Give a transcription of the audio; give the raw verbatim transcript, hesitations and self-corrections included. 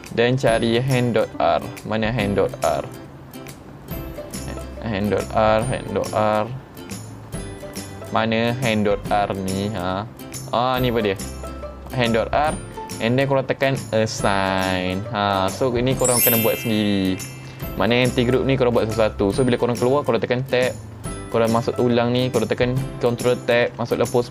Dan cari hand.r. Mana hand.r? Hand.r, hand.r. Mana hand.r ni? Ha? Ah, ni apa dia? Hand.r. And then korang tekan assign. Ha, so ini korang kena buat sendiri. Mana anti group ni korang buat satu-satu. So bila korang keluar, korang tekan tab. Korang masuk ulang ni, korang tekan control tab, masuk dalam post